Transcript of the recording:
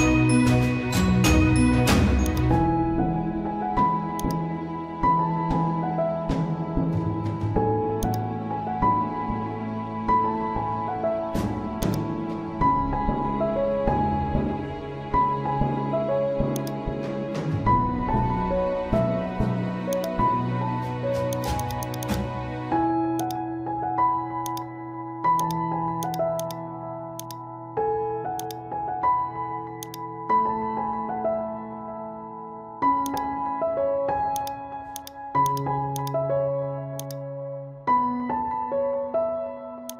(no speech)